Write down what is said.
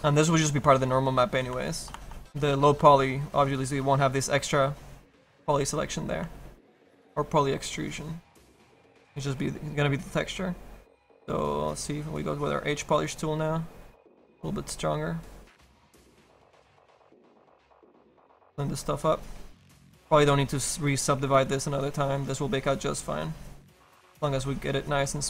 And this will just be part of the normal map anyways. The low poly, obviously, won't have this extra poly selection there. Or poly extrusion. It's just gonna be the texture. So let's see if we go with our H polish tool now. A little bit stronger. Clean this stuff up. Probably don't need to re-subdivide this another time. This will bake out just fine. As long as we get it nice and